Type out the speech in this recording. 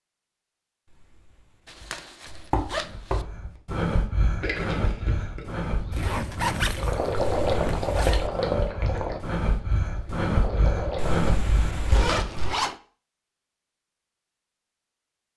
(no speech)